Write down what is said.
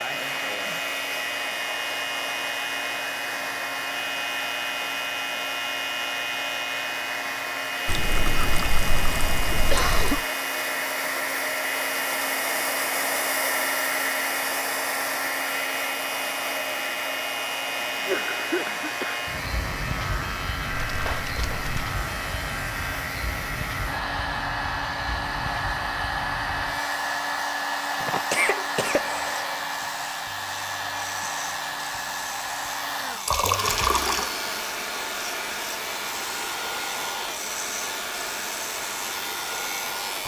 (no speech)